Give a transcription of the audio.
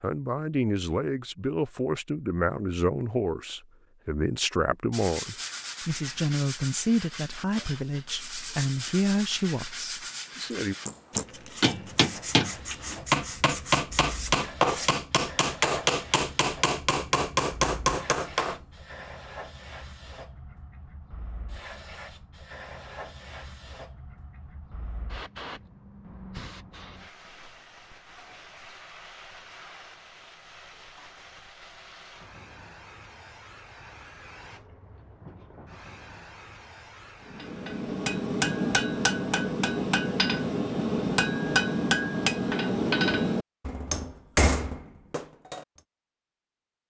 Unbinding his legs, Bill forced him to mount his own horse, and then strapped him on. Mrs. General conceded that high privilege, and here she was.